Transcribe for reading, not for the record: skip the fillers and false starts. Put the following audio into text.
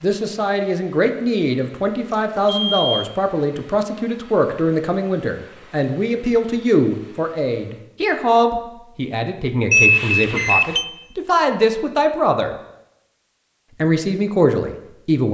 This society is in great need of $25,000 properly to prosecute its work during the coming winter, and we appeal to you for aid. Here, Hob, he added, taking a cake from his apron pocket, divide this with thy brother. And receive me cordially, Evil